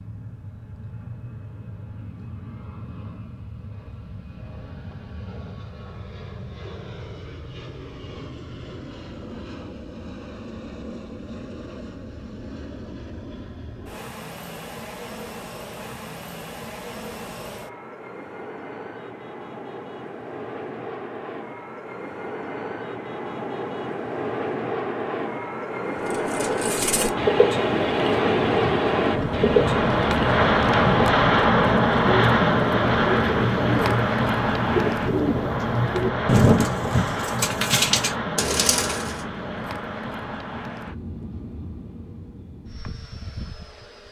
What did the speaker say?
(no speech)